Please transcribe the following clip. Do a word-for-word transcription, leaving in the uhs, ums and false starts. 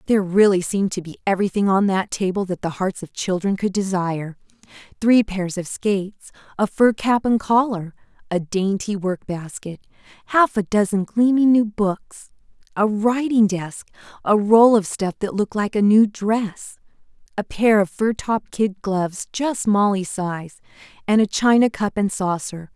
There really seemed to be everything on that table that the hearts of children could desire. Three pairs of skates, a fur cap and collar, a dainty work-basket, half a dozen gleaming new books, a writing desk, a roll of stuff that looked like a new dress, a pair of fur-top kid gloves just Molly's size, and a china cup and saucer.